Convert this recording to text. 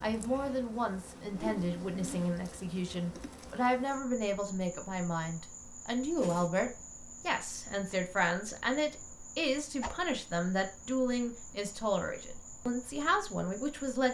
I have more than once intended witnessing an execution, but I have never been able to make up my mind. And you, Albert? Yes, answered Franz, and it is to punish them that dueling is tolerated. Lindsay has one, which was let